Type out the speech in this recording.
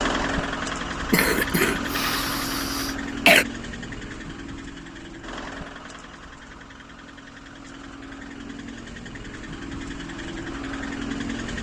(no speech)